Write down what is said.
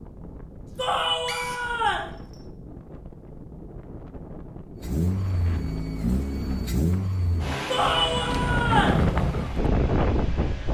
Forward! Forward!